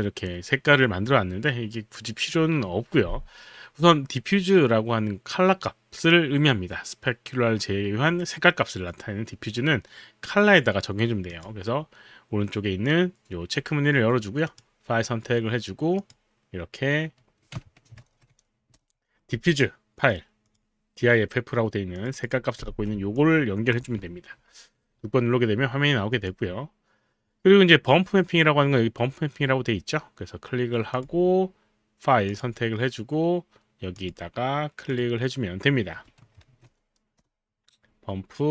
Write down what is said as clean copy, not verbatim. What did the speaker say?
이렇게 색깔을 만들어 놨는데 이게 굳이 필요는 없고요. 우선 디퓨즈라고 하는 컬러 값을 의미합니다. 스페큘러를 제외한 색깔 값을 나타내는 디퓨즈는 컬러에다가 적용해주면 돼요. 그래서 오른쪽에 있는 요 체크 무늬를 열어주고요. 파일 선택을 해주고 이렇게 디퓨즈 파일 diff라고 되어 있는 색깔 값을 갖고 있는 요거를 연결해주면 됩니다. 6번 누르게 되면 화면이 나오게 되고요. 그리고 이제 범프 매핑이라고 하는 건 여기 범프 매핑이라고 되어 있죠. 그래서 클릭을 하고 파일 선택을 해주고 여기다가 클릭을 해주면 됩니다. 범프